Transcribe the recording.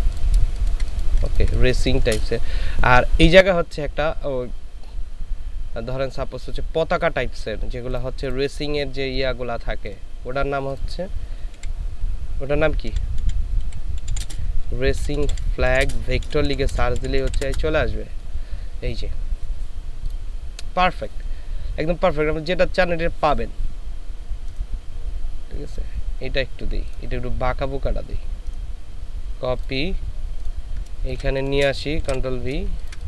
ওকে racing টাইপসের। আর এই জায়গা হচ্ছে একটা ধরেন সাপোজ হচ্ছে পতাকা টাইপসের, যেগুলো হচ্ছে রেসিং এর যে ইয়াগুলা থাকে, ওটার নাম হচ্ছে, ওটার নাম কি, রেসিং ফ্ল্যাগ ভেক্টর লিখে সার্চ দিলে হচ্ছে চলে আসবে। এই যে পারফেক্ট, একদম পারফেক্ট, আপনি যেটা চান এটা পাবেন। ঠিক আছে, এটা একটু দিই, এটা একটু বাঁকা বোকাটা দিই, কপি, এখানে নিয়ে আসি, কন্ট্রোল ভি,